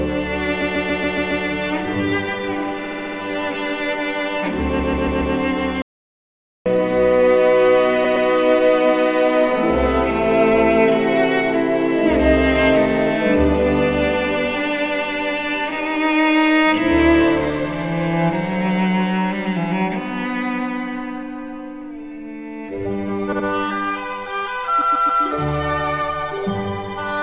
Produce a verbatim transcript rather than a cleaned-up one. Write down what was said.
(no speech)